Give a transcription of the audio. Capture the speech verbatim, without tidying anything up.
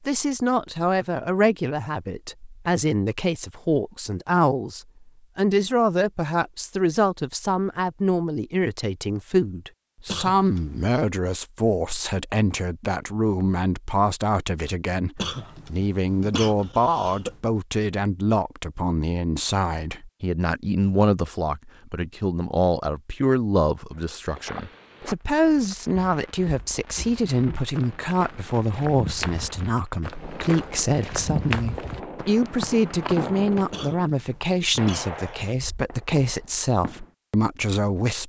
This is not, however, a regular habit, as in the case of hawks and owls, and is rather, perhaps, the result of some abnormally irritating food. Some murderous force had entered that room and passed out of it again, leaving the door barred, bolted, and locked upon the inside. He had not eaten one of the flock, but had killed them all out of pure love of destruction. Suppose, now that you have succeeded in putting the cart before the horse, Mister Narkom, Cleek said suddenly, you proceed to give me not the ramifications of the case, but the case itself. Much as a wisp